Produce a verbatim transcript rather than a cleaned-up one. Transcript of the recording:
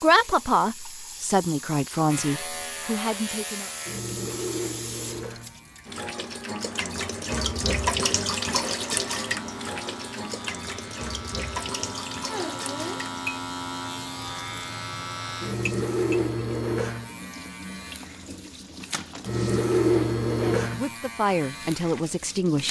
Grandpapa! Suddenly cried Phronsie, who hadn't taken up. Whipped the fire until it was extinguished.